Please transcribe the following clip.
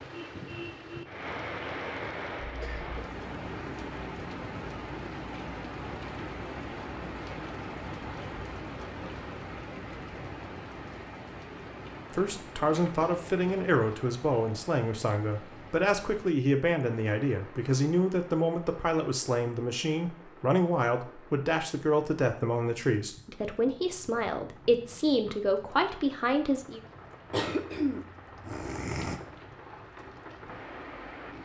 First, Tarzan thought of fitting an arrow to his bow and slaying Usanga, but as quickly he abandoned the idea because he knew that the moment the pilot was slain the machine, running wild, would dash the girl to death among the trees. That when he smiled, it seemed to go quite behind his ear.